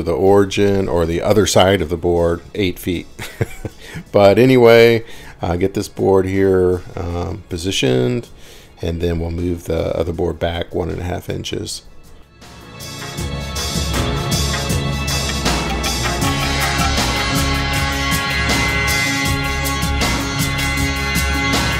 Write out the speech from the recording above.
the origin or the other side of the board 8 feet. But anyway, get this board here positioned, and then we'll move the other board back 1.5 inches.